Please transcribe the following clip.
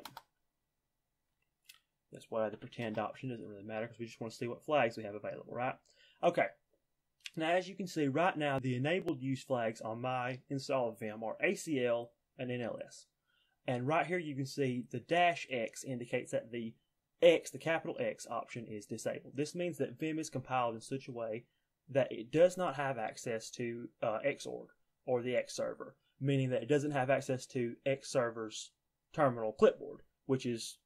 That's why the pretend option doesn't really matter, because we just want to see what flags we have available, right? Okay. Now, as you can see right now, the enabled use flags on my install of Vim are ACL and NLS. And right here you can see the -X indicates that the X, the capital X option, is disabled. This means that Vim is compiled in such a way that it does not have access to Xorg or the X server, meaning that it doesn't have access to X server's terminal clipboard, which is